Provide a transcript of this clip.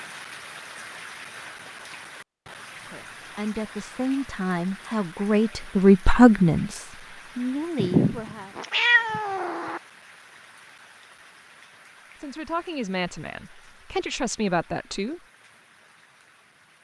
And at the same time, how great the repugnance. Millie, perhaps. Since we're talking as man to man, can't you trust me about that too?